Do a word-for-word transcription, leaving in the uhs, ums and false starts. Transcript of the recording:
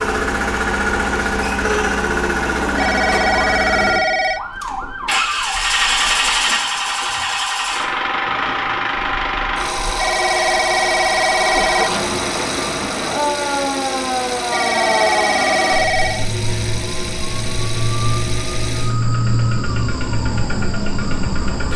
(no speech)